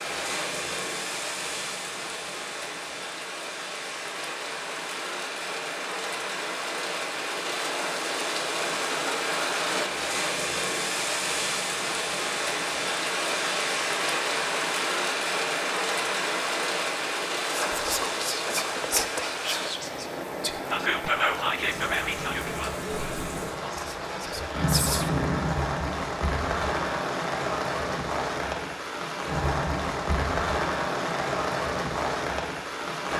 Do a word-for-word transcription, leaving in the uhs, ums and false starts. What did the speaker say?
(no speech)